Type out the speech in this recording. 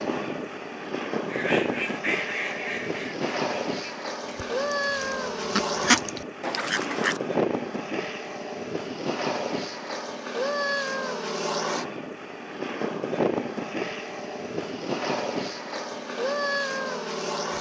(no speech)